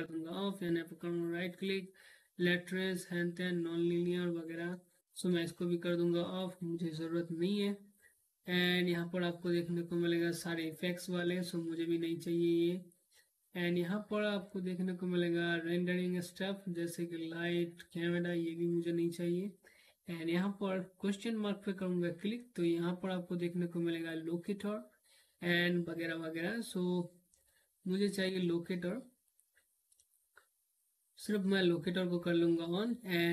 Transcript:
on the off यानी आपको करूँगा right click, लेटरेस hand ten non linear वगैरह, सो मैं इसको भी कर दूंगा ऑफ, मुझे ज़रूरत नहीं है। एंड यहाँ पर आपको देखने को मिलेगा सारे इफेक्ट्स वाले, सो मुझे भी नहीं चाहिए ये। एंड यहाँ पर आपको देखने को मिलेगा रेंडरिंग स्टेप जैसे कि लाइट कैमरा, ये भी मुझे नहीं चाहिए। एंड यहाँ पर क्वेश्चन मार्क पे करूँगा क्लिक, तो यहाँ पर आपको देखने को मिलेगा लोकेटर एंड वगैरह वगैरह, सो मुझे चाहिए लोकेटर, सिर्फ मैं लोकेटर को कर लूँगा ऑन। एंड